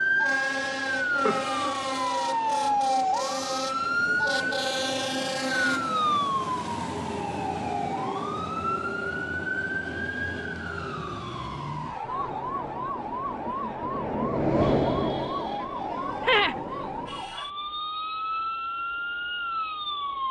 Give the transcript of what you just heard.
(no speech)